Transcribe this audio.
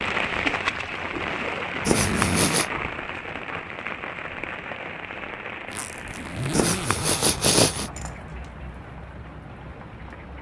(no speech)